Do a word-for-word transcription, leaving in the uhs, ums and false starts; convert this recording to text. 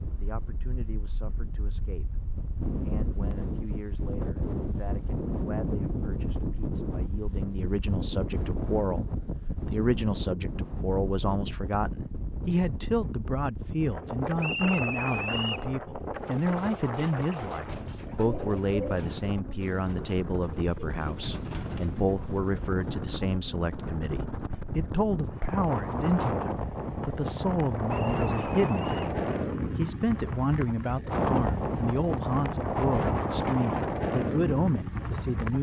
the opportunity was suffered to escape, and when, a few years later, the Vatican would gladly have purchased peace by yielding the original subject of quarrel, the original subject of quarrel was almost forgotten. He had tilled the broad fields and gone in and out among the people, and their life had been his life. Both were laid by the same peer on the table of the upper house, and both were referred to the same select committee. It told of power and intellect, but the soul of the man was a hidden thing. He spent it wandering about the farm and the old haunts of wood and stream, the good omen to see the new